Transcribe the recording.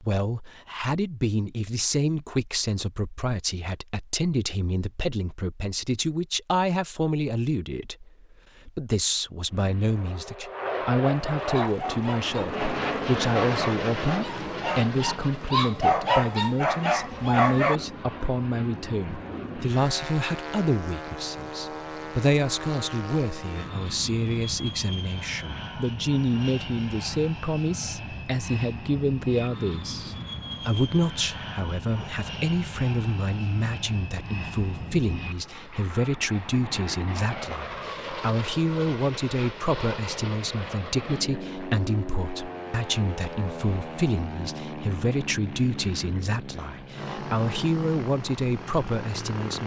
Well, had it been if the same quick sense of propriety had attended him in the peddling propensity to which I have formerly alluded. But this was by no means the case. I went afterward to my shop, which I also opened, and was complimented by the merchants, my neighbors, upon my return. Philosopher had other weaknesses, but they are scarcely worthy of a serious examination. The genie made him the same promise as he had given the others. I would not, however, have any friend of mine imagine that in fulfilling his hereditary duties in that line, our hero wanted a proper estimation of their dignity and importance. Imagine that in fulfilling his hereditary duties in that line, our hero wanted a proper estimation